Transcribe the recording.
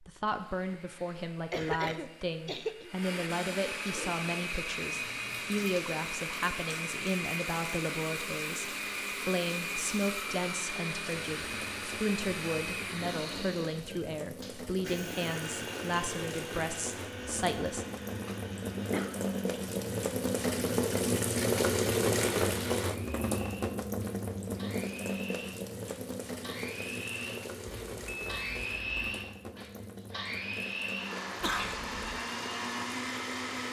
The thought burned before him like a live thing, and in the light of it he saw many pictures, heliographs of happenings in and about the laboratories. Flame, smoke dense and turgid, splintered wood, metal hurtling through air, bleeding hands, lacerated breasts, sightless.